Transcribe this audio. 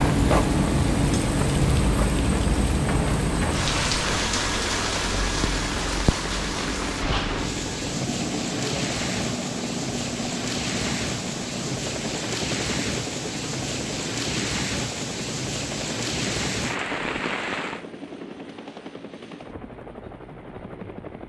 (no speech)